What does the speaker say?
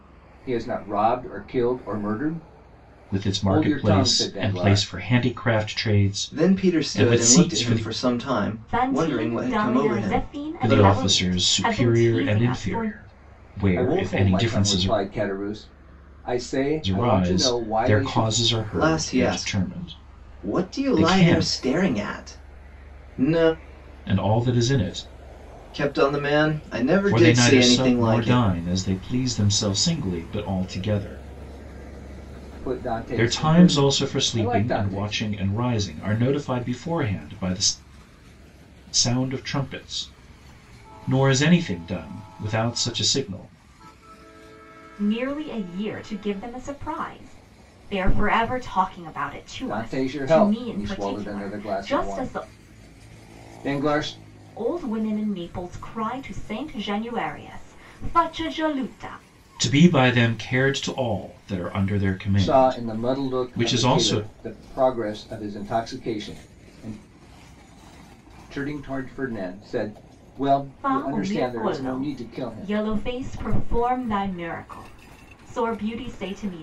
He has not robbed or killed or murdered. With its marketplace and place for handicraft trades, then Peter stood and looked at him for some time, wondering what had come over him. With officers superior and inferior, where, if any differences arise, their causes are heard and determined. What do you lie there staring at? No. And all that is in it. Kept on the man. I never did see anything like it. For they neither sup nor dine as they please themselves singly, but all together. Their times also for sleeping and watching and rising are notified beforehand by the sound of trumpets, nor is anything done without such a signal. Nearly a year to give them a surprise. They are forever talking about it to us, to me in particular, just as the old women in Naples cry to Saint Januarius, Faccia Gialluta. To be by them cared to all that are under their command, saw in the muddled look which is also the progress of his intoxication, and turning toward Ferdinand, said, "Well, you understand there is no need to kill him. Yellow face, perform thy miracle. So our beauties say to me,